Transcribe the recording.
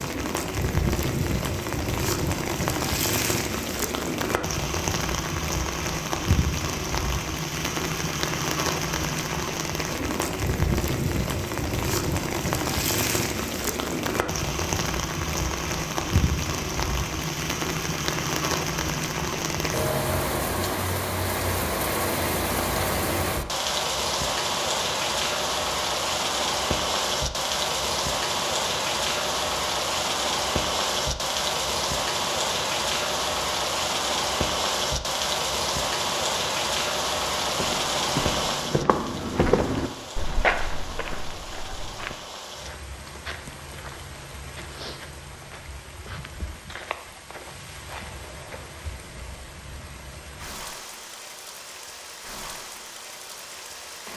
(no speech)